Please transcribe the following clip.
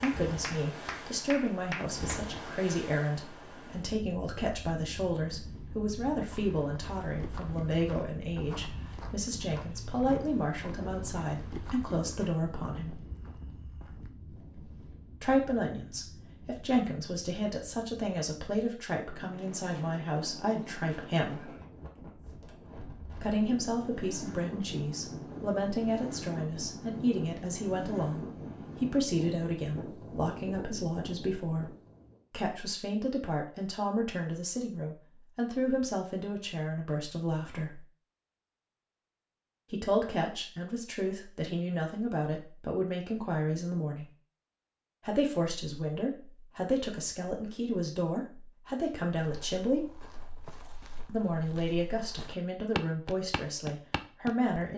Goodness me! disturbing my house with such a crazy errand!" and taking old Ketch by the shoulders, who was rather feeble and tottering from lumbago and age, Mrs. Jenkins politely marshalled him outside, and closed the door upon him. Tripe and onions! If Jenkins was to hint at such a thing as a plate of tripe coming inside my house, I'd tripe him. Cutting himself a piece of bread and cheese, lamenting at its dryness, and eating it as he went along, he proceeded out again, locking up his lodge as before. Ketch was fain to depart, and Tom returned to the sitting-room, and threw himself into a chair in a burst of laughter. He told Ketch, and with truth, that he knew nothing about it, but would make inquiries in the morning. Had they forced his winder? Had they took a skeleton key to his door? Had they come down the chimbley? In the morning Lady Augusta came into the room boisterously, her manner